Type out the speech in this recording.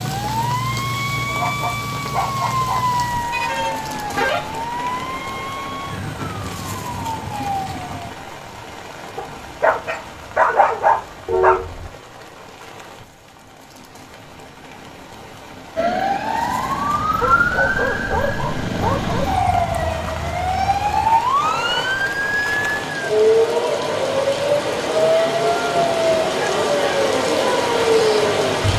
(no speech)